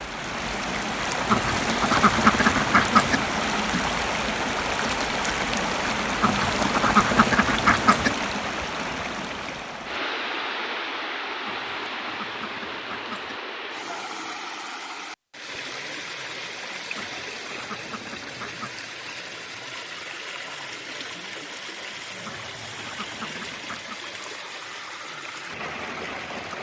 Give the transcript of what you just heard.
(no speech)